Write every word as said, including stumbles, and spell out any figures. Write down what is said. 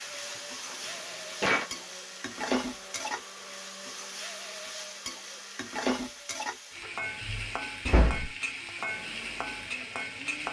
(no speech)